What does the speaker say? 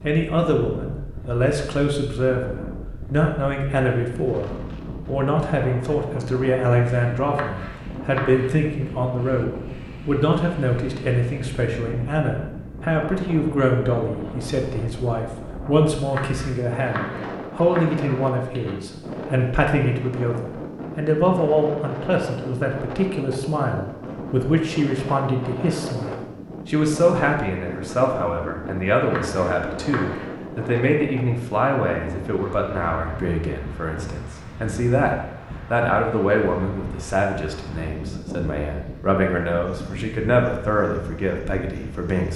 Any other woman, a less close observer, not knowing Anna before, or not having thought as Darya Alexandrovna had been thinking on the road, would not have noticed anything special in Anna. "How pretty you've grown, Dolly," he said to his wife, once more kissing her hand, holding it in one of his, and patting it with the other. And above all unpleasant was that particular smile with which she responded to his smile. She was so happy in it herself, however, and the other was so happy too, that they made the evening fly away as if it were but an hour. Again, for instance. And see that out-of-the-way woman with the savagest of names, said my aunt, rubbing her nose, for she could never thoroughly forgive Peggotty for being